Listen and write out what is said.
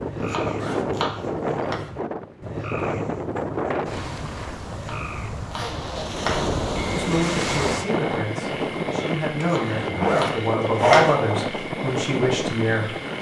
This moved that she had seen the prince. She had known that he loved one above all others whom she wished to marry.